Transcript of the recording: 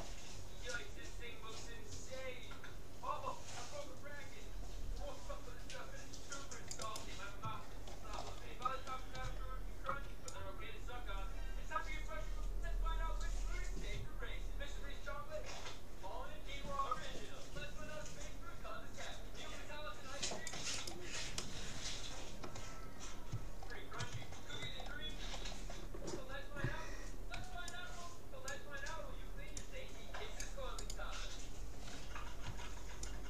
(no speech)